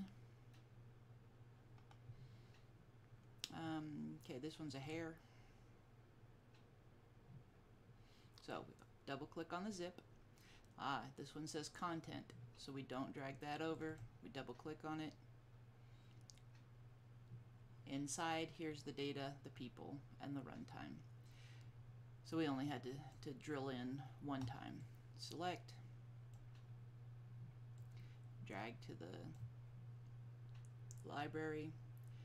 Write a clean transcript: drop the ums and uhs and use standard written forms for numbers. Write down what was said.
Okay, this one's a hair. So double click on the zip. This one says content, so we don't drag that over. We double click on it. Inside, here's the data, the people, and the runtime. So we only had to drill in one time. Select, drag to the library,